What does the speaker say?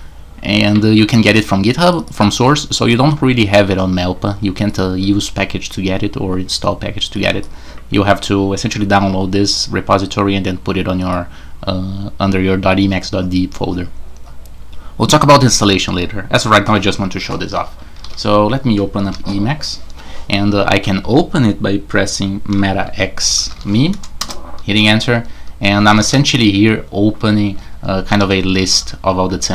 and you can get it from GitHub, from source, so you don't really have it on Melpa. You can't use package to get it or install package to get it. You have to essentially download this repository and then put it on your under your .emacs.deep folder. We'll talk about installation later. As of right now, I just want to show this off. So let me open up Emacs, and I can open it by pressing meta-x-me, hitting enter, and I'm essentially here opening kind of a list of all the